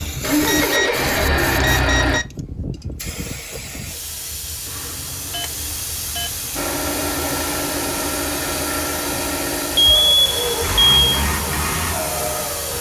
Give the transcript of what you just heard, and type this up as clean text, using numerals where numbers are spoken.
(no speech)